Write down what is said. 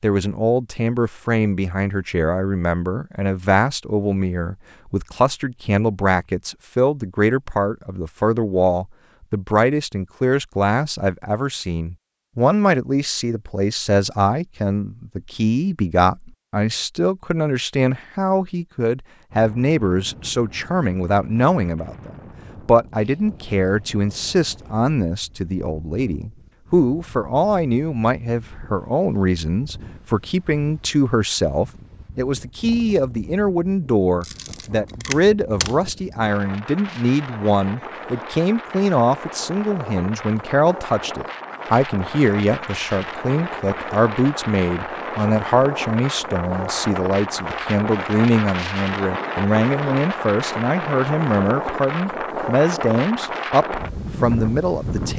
There was an old tambour frame behind her chair, I remember, and a vast oval mirror with clustered candle brackets filled the greater part of the further wall, the brightest and clearest glass I've ever seen. One might at least see the place, says I. Can the key be got? I still couldn't understand how he could have neighbors so charming without knowing about them, but I didn't care to insist on this to the old lady, who, for all I knew, might have her own reasons for keeping to herself. It was the key of the inner wooden door. That grid of rusty iron didn't need one. It came clean off its single hinge when Carol touched it. I can hear yet the sharp, clean click our boots made on that hard, shiny stone, see the lights of the candle gleaming on the handrail. And Rangan went in first, and I heard him murmur, "Pardon, mes dames," up from the middle of the